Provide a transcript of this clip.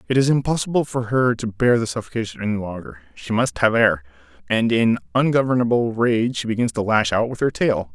It is impossible for her to bear the suffocation any longer. She must have air. And in ungovernable rage, she begins to lash out with her tail.